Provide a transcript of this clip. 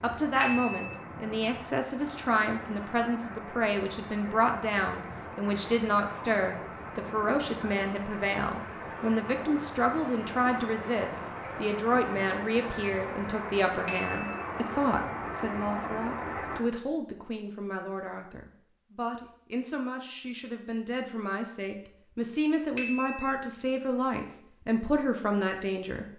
Up to that moment, in the excess of his triumph in the presence of the prey which had been brought down and which did not stir, the ferocious man had prevailed. When the victim struggled and tried to resist, the adroit man reappeared and took the upper hand. "I thought," said Launcelot, "to withhold the queen from my lord Arthur. But, insomuch she should have been dead for my sake, meseemeth it was my part to save her life, and put her from that danger,